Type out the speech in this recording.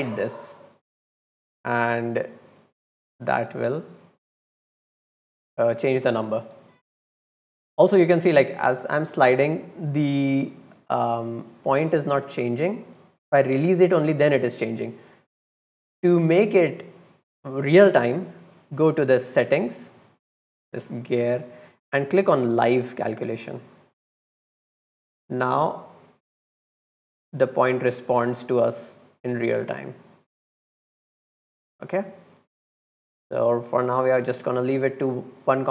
this, and that will change the number. Also, you can see, like, as I'm sliding, the point is not changing. If I release it, only then it is changing. To make it real time, go to the settings, this gear, and click on live calculation. Now the point responds to us in real time. Okay, so for now we are just gonna leave it to 1